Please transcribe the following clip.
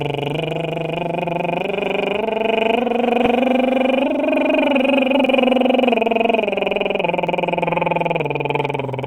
(no speech)